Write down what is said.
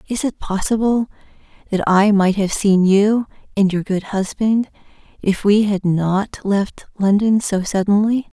Is it possible that I might have seen you and your good husband if we had not left London so suddenly?